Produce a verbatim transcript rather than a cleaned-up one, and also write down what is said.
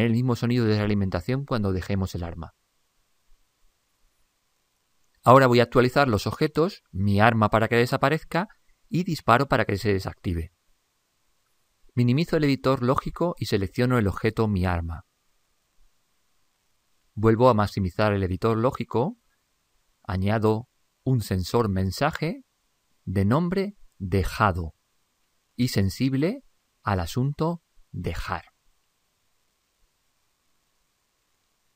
el mismo sonido de realimentación cuando dejemos el arma. Ahora voy a actualizar los objetos, mi arma para que desaparezca y disparo para que se desactive. Minimizo el editor lógico y selecciono el objeto mi arma. Vuelvo a maximizar el editor lógico, añado un sensor mensaje de nombre dejado y sensible al asunto dejar.